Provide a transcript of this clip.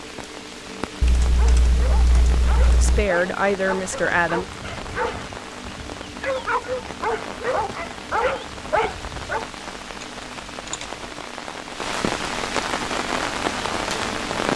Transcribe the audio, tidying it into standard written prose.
spared either, Mr. Adam.